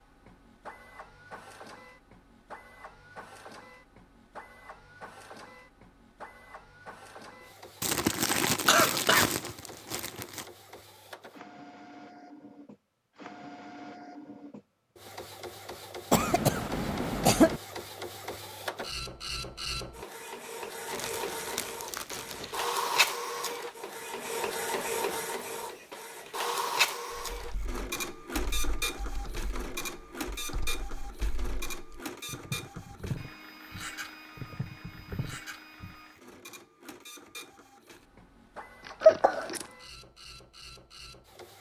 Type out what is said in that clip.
(no speech)